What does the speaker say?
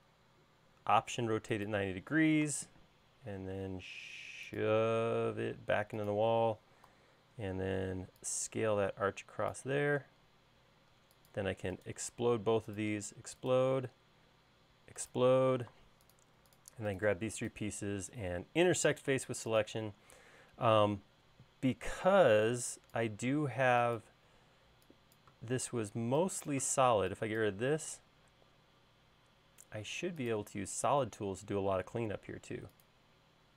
Option rotate it 90 degrees, and then shove it back into the wall, and then scale that arch across there. Then I can explode both of these, explode, explode, and then grab these 3 pieces and intersect face with selection. Because I do have, this was mostly solid, if I get rid of this, I should be able to use solid tools to do a lot of cleanup here too.